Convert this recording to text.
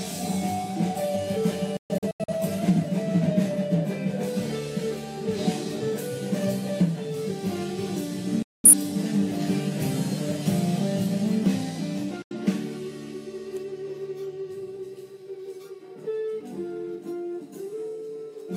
(no speech)